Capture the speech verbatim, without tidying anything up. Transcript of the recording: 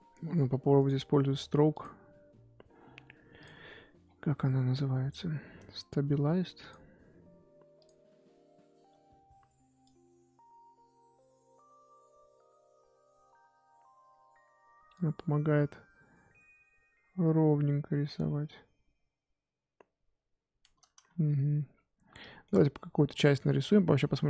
Можно попробовать использовать stroke. Как она называется? Stabilized. Она помогает ровненько рисовать. Угу. Давайте по какую-то часть нарисуем, вообще посмотрим.